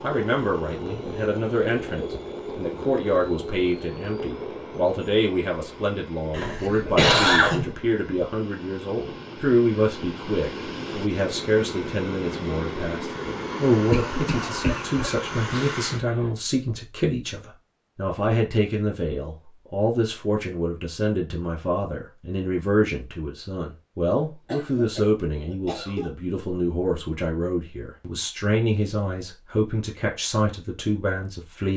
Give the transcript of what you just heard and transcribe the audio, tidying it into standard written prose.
I remember rightly, it had another entrance, and the courtyard was paved and empty, while today we have a splendid lawn, bordered by trees which appear to be 100 years old. True, we must be quick, for we have scarcely 10 minutes more to pass through. Oh, what a pity to see two such magnificent animals seeking to kill each other. Now, if I had taken the veil, all this fortune would have descended to my father, and in reversion to his son. Well, look through this opening, and you will see the beautiful new horse which I rode here." He was straining his eyes, hoping to catch sight of the two bands of fleeing